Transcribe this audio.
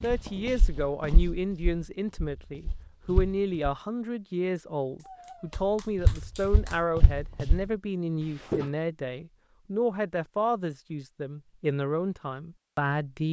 30 years ago, I knew Indians intimately, who were nearly 100 years old, who told me that the stone arrowhead had never been in use in their day, nor had their fathers used them in their own time. Bad deed.